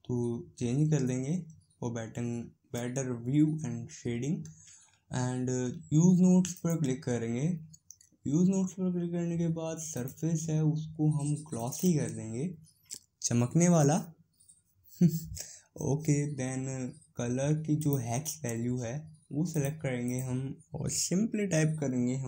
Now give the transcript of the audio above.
तो चेंज कर देंगे for better view and shading. And use notes पर क्लिक करेंगे। यूज़ नोट्स पर क्लिक करने के बाद सरफेस है उसको हम ग्लॉसी कर देंगे, चमकने वाला। ओके, देन कलर की जो हैक्स वैल्यू है वो सेलेक्ट करेंगे हम और सिंपली टाइप करेंगे हम